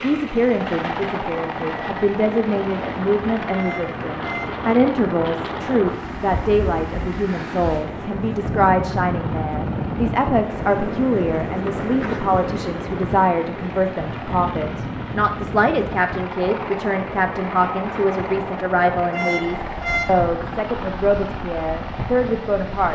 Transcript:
These appearances and disappearances have been designated as movement and resistance. At intervals, truth, that daylight of the human soul, can be descried shining there. These epochs are peculiar and mislead the politicians who desire to convert them to profit. "Not the slightest, Captain Kidd," returned Captain Hawkins, who was a recent arrival in Hades. "Oh, the second with Robespierre, the third with Bonaparte.